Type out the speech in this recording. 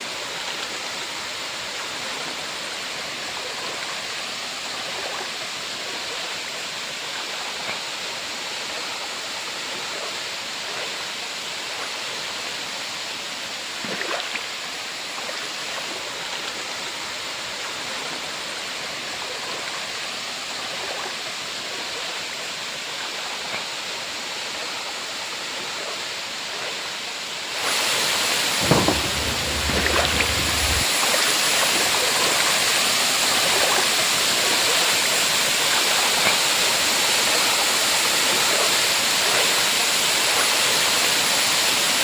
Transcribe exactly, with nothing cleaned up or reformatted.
(no speech)